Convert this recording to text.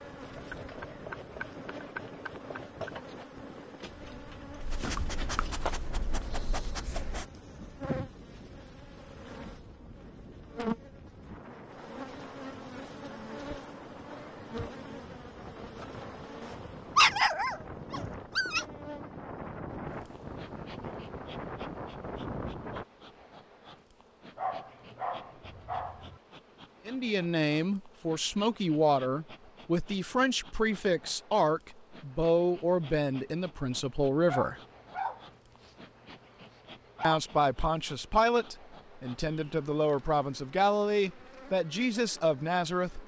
Indian name for smoky water with the French prefix arc, bow or bend in the principal river. Announced by Pontius Pilate, intendant of the lower province of Galilee, that Jesus of Nazareth